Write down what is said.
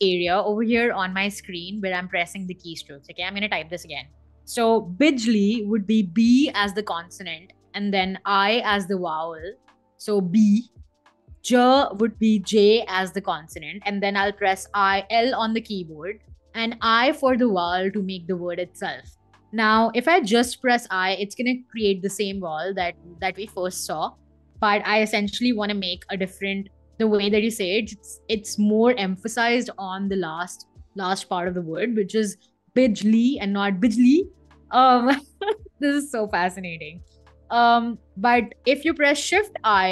area over here on my screen where I'm pressing the keystrokes. Okay, I'm going to type this again. So Bijli would be B as the consonant and then I as the vowel. So B. J would be J as the consonant and then I'll press L on the keyboard and I for the vowel to make the word itself. Now, if I just press I, it's going to create the same vowel that we first saw, but I essentially want to make a different, the way that you say it, it's more emphasized on the last part of the word, which is Bijli and not Bijli. This is so fascinating. But if you press Shift I,